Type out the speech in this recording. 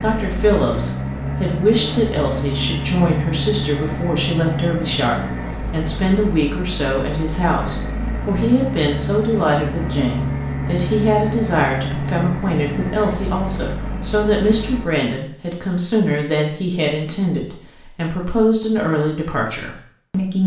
Dr. Phillips had wished that Elsie should join her sister before she left Derbyshire and spend a week or so at his house, for he had been so delighted with Jane that he had a desire to become acquainted with Elsie also, so that Mr. Brandon had come sooner than he had intended, and proposed an early departure.